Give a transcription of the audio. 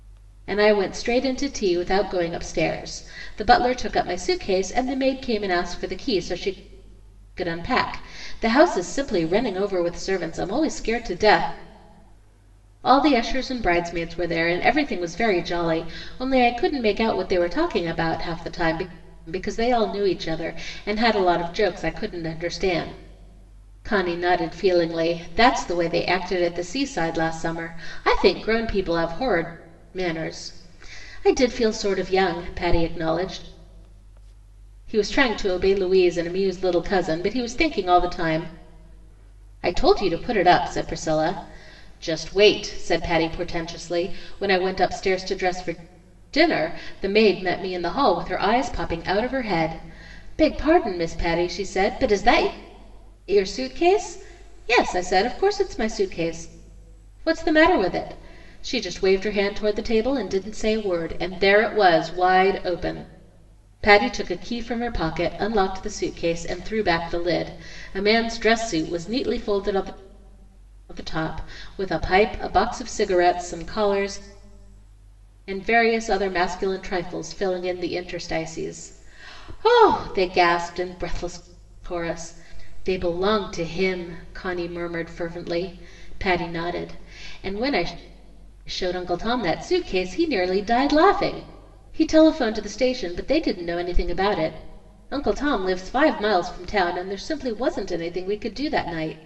And I went straight in to tea without going upstairs. The butler took up my suit case, and the maid came and asked for the key so she could unpack. The house is simply running over with servants. I'm always scared to death." All the ushers and bridesmaids were there, and everything was very jolly, only I couldn't make out what they were talking about half the time, because they all knew each other, and had a lot of jokes I couldn't understand. Conny nodded feelingly. "That's the way they acted at the seaside last summer. I think grown people have horrid manners." "I did feel sort of young," Patty acknowledged. He was trying to obey Louise and amuse little cousin, but he was thinking all the time. "I told you to put it up," said Priscilla. "Just wait," said Patty portentously. "When I went upstairs to dress for dinner, the maid met me in the hall with her eyes popping out of her head. 'Beg pardon, Miss Patty,' she said, 'but is that your suit case?' 'Yes,' I said, 'of course it's my suit case. What's the matter with it?' She just waved her hand toward the table and didn't say a word, and there it was, wide open." Patty took a key from her pocket, unlocked the suit case, and threw back the lid. A man's dress suit was neatly folded on the top, with a pipe, a box of cigarettes, some collars, and various other masculine trifles filling in the interstices. "Oh!" they gasped in breathless chorus. "They belong to him," Conny murmured fervently. Patty nodded. "And when I showed Uncle Tom that suit case, he nearly died laughing. He telephoned to the station, but they didn't know anything about it. Uncle Tom lives 5 miles from town, and there simply wasn't anything we could do that night.